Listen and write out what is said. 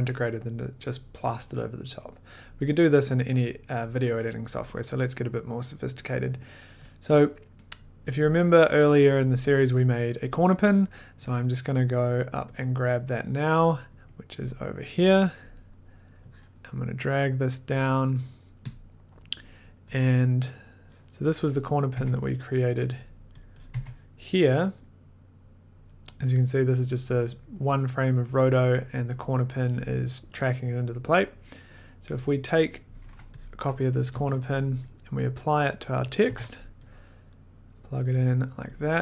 integrated and just plastered over the top. We could do this in any video editing software, so let's get a bit more sophisticated. So if you remember earlier in the series we made a corner pin, so I'm just going to go up and grab that now, which is over here. I'm going to drag this down, and so this was the corner pin that we created here. As you can see, this is just one frame of roto, and the corner pin is tracking it into the plate. So if we take a copy of this corner pin and we apply it to our text, plug it in like that.